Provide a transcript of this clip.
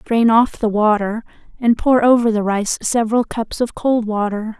Drain off the water and pour over the rice several cups of cold water.